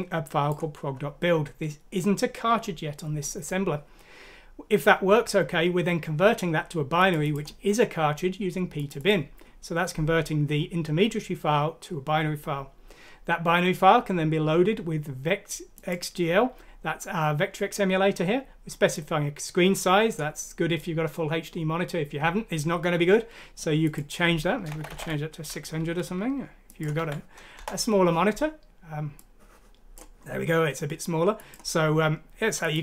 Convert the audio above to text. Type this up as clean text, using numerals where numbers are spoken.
a file called prog.build. This isn't a cartridge yet on this assembler. If that works okay, we're then converting that to a binary, which is a cartridge, using p2bin. So that's converting the intermediary file to a binary file. That binary file can then be loaded with VectXGL. That's our Vectrex emulator here. We're specifying a screen size. That's good if you've got a full HD monitor. If you haven't, it's not going to be good. So you could change that. Maybe we could change that to 600 or something if you've got a smaller monitor. There we go, it's a bit smaller. So yeah, so you